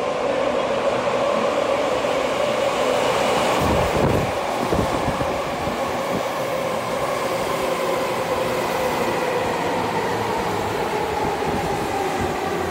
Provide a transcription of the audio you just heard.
(no speech)